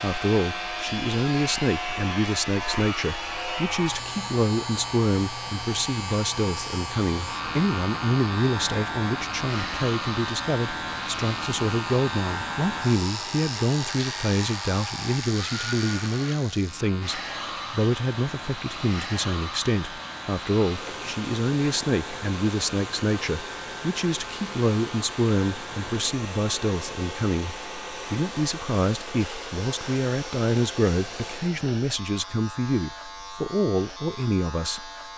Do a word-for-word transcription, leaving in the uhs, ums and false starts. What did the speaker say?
After all, she is only a snake, and with a snake's nature, which is to keep low and squirm and proceed by stealth and cunning. Anyone owning real estate on which China K can be discovered strikes a sort of gold mine. Like Mimi, he had gone through the phase of doubt and inability to believe in the reality of things, though it had not affected him to the same extent. After all, she is only a snake, and with a snake's nature, which is to keep low and squirm and proceed by stealth and cunning. Do not be surprised if, whilst we are at Diana's Grove, occasional messages come for you, for all or any of us.